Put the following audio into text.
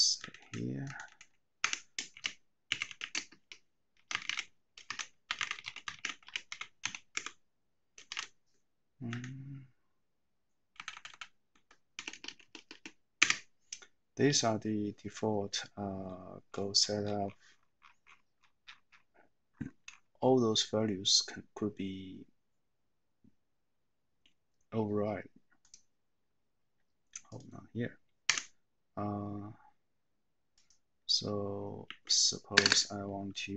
here. These are the default goal setup. All those values could be override. Oh, not here. So suppose I want to